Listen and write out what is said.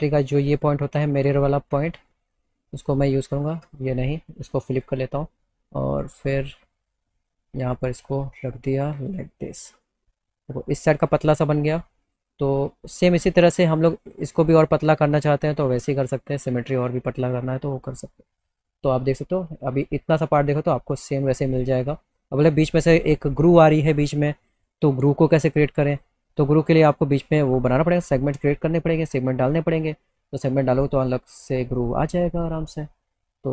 ठीक है। जो ये पॉइंट होता है मिरर वाला पॉइंट, उसको मैं यूज़ करूँगा। ये नहीं, इसको फ्लिप कर लेता हूँ और फिर यहाँ पर इसको रख दिया लाइक दिस। देखो इस साइड का पतला सा बन गया। तो सेम इसी तरह से हम लोग इसको भी और पतला करना चाहते हैं तो वैसे ही कर सकते हैं। सिमेट्री और भी पतला करना है तो वो कर सकते हैं। तो आप देख सकते हो अभी इतना सा पार्ट देखो तो आपको सेम वैसे मिल जाएगा। अब बोले बीच में से एक ग्रू आ रही है बीच में, तो ग्रू को कैसे क्रिएट करें? तो ग्रू के लिए आपको बीच में वो बनाना पड़ेगा, सेगमेंट क्रिएट करने पड़ेंगे, सेगमेंट डालने पड़ेंगे। तो सेगमेंट डालोगे तो अलग से ग्रू आ जाएगा आराम से।